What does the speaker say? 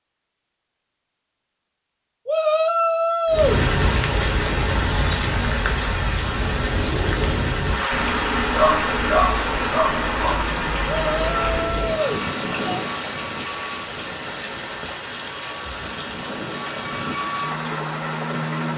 (no speech)